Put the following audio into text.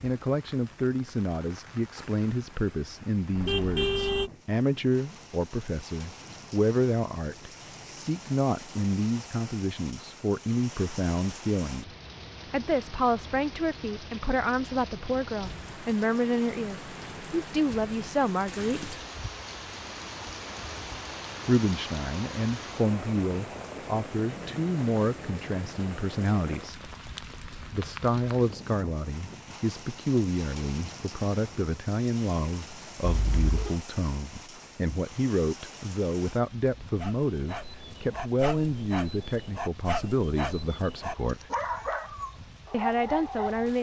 In a collection of 30 sonatas, he explained his purpose in these words: Amateur or professor, whoever thou art, seek not in these compositions for any profound feeling. At this, Paula sprang to her feet and put her arms about the poor girl and murmured in her ear, "We do love you so, Marguerite." Rubinstein and von Bülow offer two more contrasting personalities. The style of Scarlatti is peculiarly the product of Italian love of beautiful tone, and what he wrote, though without depth of motive, kept well in view the technical possibilities of the harpsichord. Had I done so when I remained